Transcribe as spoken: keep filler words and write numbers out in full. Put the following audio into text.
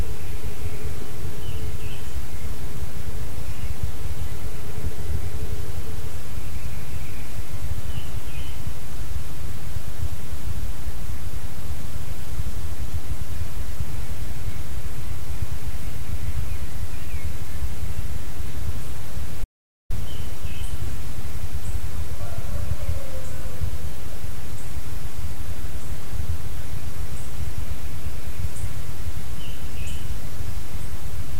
(no speech)